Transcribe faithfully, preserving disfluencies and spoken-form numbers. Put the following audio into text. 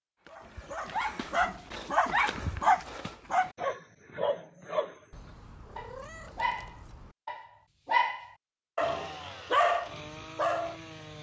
(no speech)